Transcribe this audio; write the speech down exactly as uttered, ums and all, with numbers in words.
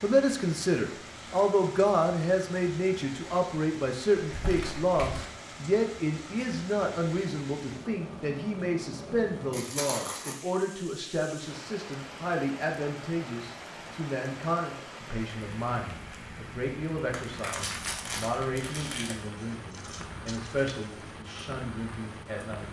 But let us consider, although God has made nature to operate by certain fixed laws, yet it is not unreasonable to think that he may suspend those laws in order to establish a system highly advantageous to mankind. Occupation of mind, a great deal of exercise, moderation in eating and drinking, and especially shun drinking at night.